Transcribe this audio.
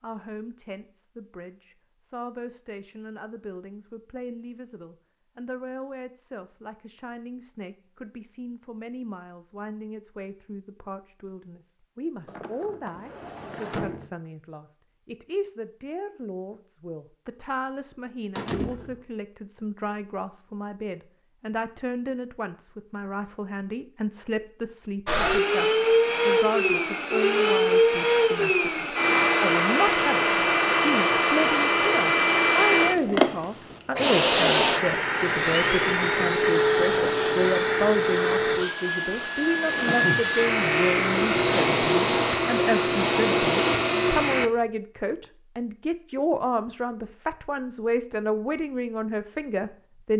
Our home tents, the bridge, Tsavo station, and other buildings were plainly visible, and the railway itself, like a shining snake, could be seen for many miles winding its way through the parched wilderness. "We must all die," said Tant Sannie at last. "It is the dear Lord's will." The tireless Mahina had also collected some dry grass for my bed, and I turned in at once with my rifle handy, and slept the sleep of the just, regardless of all wild beasts in Africa. I will not have it. He's fled in fear. I know his heart. I always carry it, said the boy, putting his hand to his breast, where a bulging arch was visible. Do we not love the big wormy skeleton? And as he said to me, "Come on, your ragged coat, and get your arms round the fat one's waist and a wedding ring on her finger, then